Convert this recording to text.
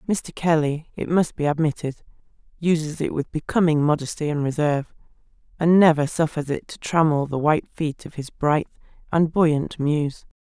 Mr. Kelly, it must be admitted, uses it with becoming modesty and reserve, and never suffers it to trammel the white feet of his bright and buoyant muse.